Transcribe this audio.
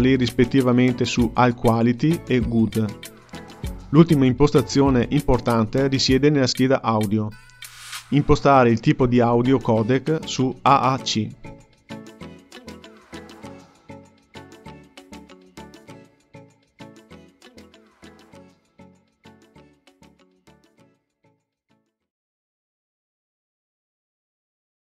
rispettivamente su High Quality e Good. L'ultima impostazione importante risiede nella scheda audio. Impostare il tipo di audio codec su AAC.